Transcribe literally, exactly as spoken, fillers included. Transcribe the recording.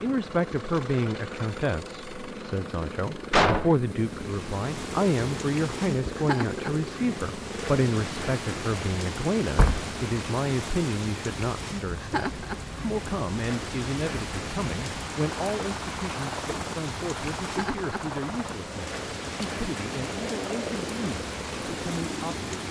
"In respect of her being a countess," said Sancho, before the Duke could reply, "I am, for your highness, going out to receive her. But in respect of her being a duenna, it is my opinion you should not, sir. Will come, and is inevitably coming, when all institutions fixed on forces disappear through their uselessness, stupidity, and even inconvenience, becoming obvious